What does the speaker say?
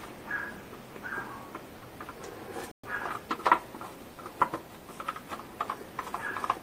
(no speech)